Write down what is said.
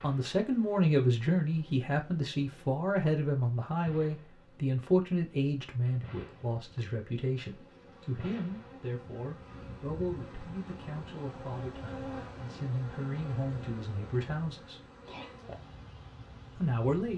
On the second morning of his journey, he happened to see far ahead of him on the highway the unfortunate aged man who had lost his reputation. To him, therefore, Robo repeated the counsel of Father Time and sent him hurrying home to his neighbors' houses. An hour later,